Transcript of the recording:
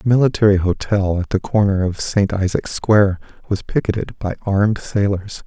military hotel at the corner of St. Isaac's Square was picketed by armed sailors.